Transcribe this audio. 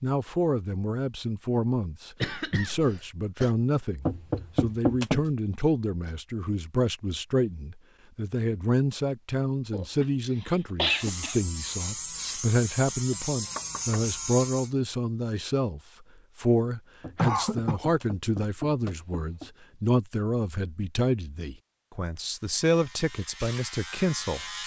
Now 4 of them were absent 4 months, and searched, but found nothing. So they returned and told their master, whose breast was straitened, that they had ransacked towns and cities and countries for the thing he sought, but had happened upon it. Thou hast brought all this on thyself, for, hadst thou hearkened to thy father's words, naught thereof had betided thee. Quince, The Sale of Tickets by Mr. Kinsale.